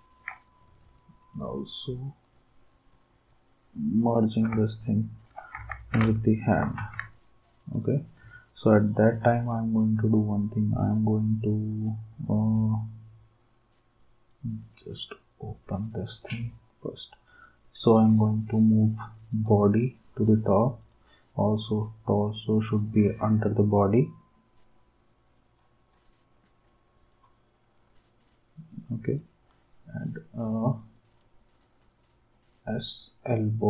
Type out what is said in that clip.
Also merging this thing with the hand. Okay, so at that time I'm going to do one thing. I'm going to just open this thing first. So I'm going to move body to the top. Also torso should be under the body. Okay, and as elbow